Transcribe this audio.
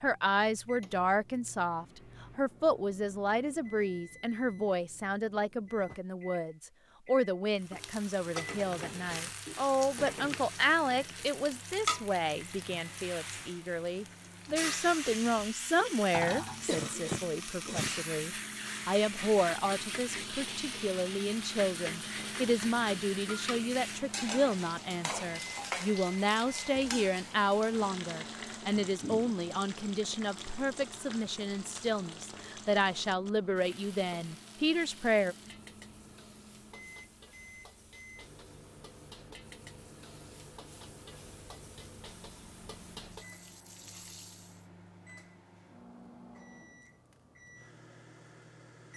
Her eyes were dark and soft. Her foot was as light as a breeze, and her voice sounded like a brook in the woods, or the wind that comes over the hills at night. "Oh, but Uncle Alec, it was this way," began Felix eagerly. "There's something wrong somewhere," said Cicely perplexedly. "I abhor artifice, particularly in children. It is my duty to show you that tricks will not answer. You will now stay here an hour longer, and it is only on condition of perfect submission and stillness that I shall liberate you then." Peter's prayer.